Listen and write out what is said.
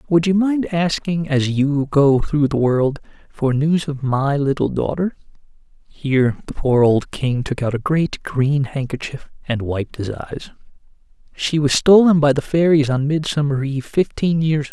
Would you mind asking as you go through the world for news of my little daughter?" Here the poor old king took out a great green handkerchief and wiped his eyes. "She was stolen by the fairies on Midsummer Eve 15 years